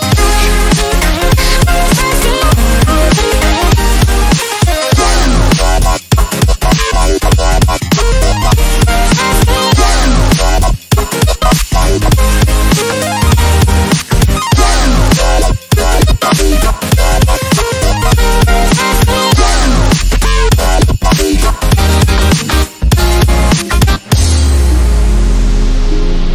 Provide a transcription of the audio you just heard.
(no speech)